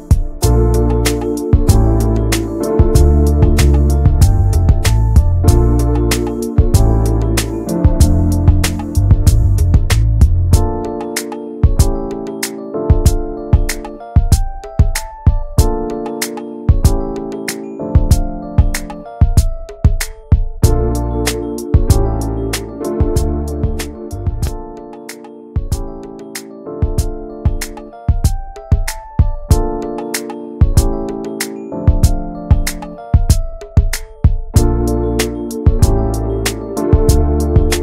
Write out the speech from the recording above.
(no speech)